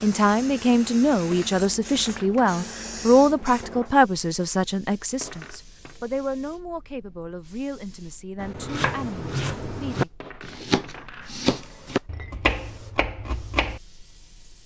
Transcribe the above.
In time they came to know each other sufficiently well for all the practical purposes of such an existence, but they were no more capable of real intimacy than two animals feeding.